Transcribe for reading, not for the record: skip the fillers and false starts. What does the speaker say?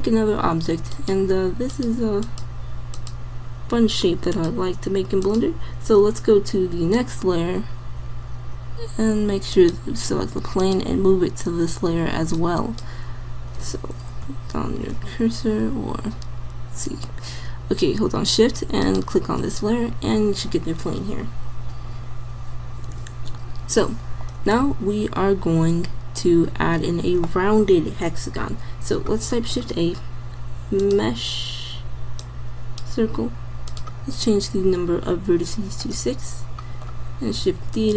another object, and this is a fun shape that I like to make in Blender. So let's go to the next layer and make sure to select the plane and move it to this layer as well. So on your cursor, or let's see, okay, hold on Shift and click on this layer and you should get your plane here. So now we are going to add in a rounded hexagon. So let's type Shift A, mesh circle. Let's change the number of vertices to 6, and Shift D